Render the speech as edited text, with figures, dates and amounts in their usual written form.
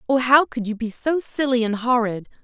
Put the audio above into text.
Oh, how could you be so silly and horrid?